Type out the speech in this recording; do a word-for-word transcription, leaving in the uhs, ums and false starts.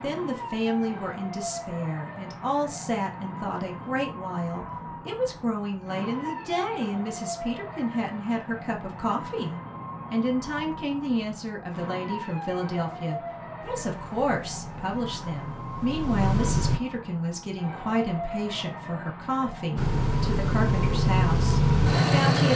Then the family were in despair, and all sat and thought a great while. It was growing late in the day, and Missus Peterkin hadn't had her cup of coffee. And in time came the answer of the lady from Philadelphia. Yes, of course, publish them. Meanwhile, Missus Peterkin was getting quite impatient for her coffee to the carpenter's house. Now she had